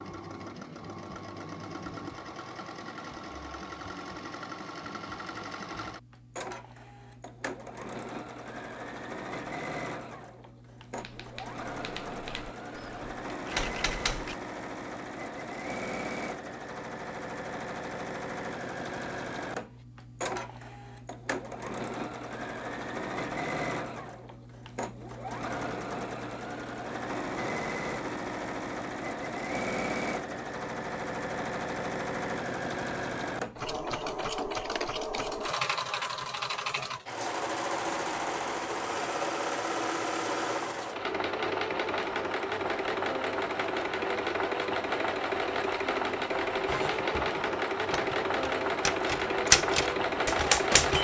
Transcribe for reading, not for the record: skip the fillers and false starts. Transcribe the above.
(no speech)